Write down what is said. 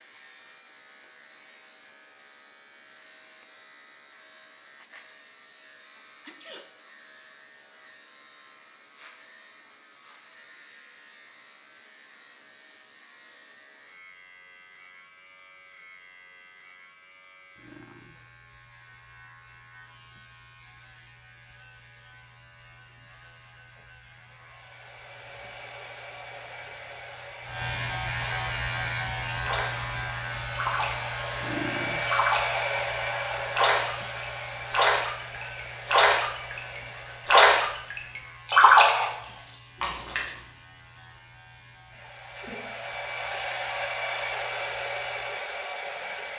(no speech)